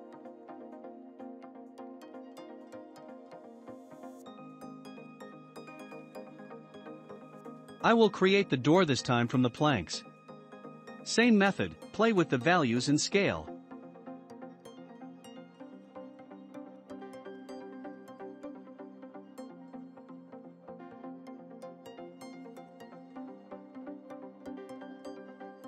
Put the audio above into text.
I will create the door this time from the planks. Same method, play with the values and scale.